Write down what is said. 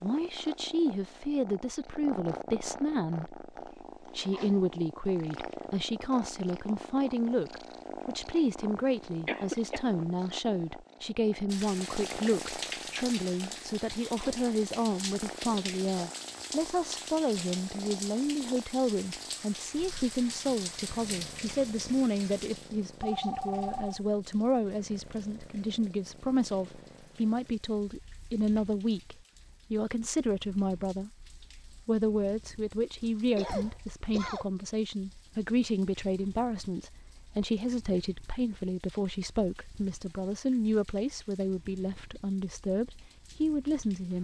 Why should she have feared the disapproval of this man? She inwardly queried as she cast him a confiding look, which pleased him greatly as his tone now showed. She gave him one quick look, trembling so that he offered her his arm with a fatherly air. "Let us follow him to his lonely hotel room and see if we can solve the puzzle. He said this morning that if his patient were as well tomorrow as his present condition gives promise of, he might be told in another week. You are considerate of my brother," were the words with which he reopened this painful conversation. Her greeting betrayed embarrassment, and she hesitated painfully before she spoke. Mr. Brotherson knew a place where they would be left undisturbed. He would listen to him.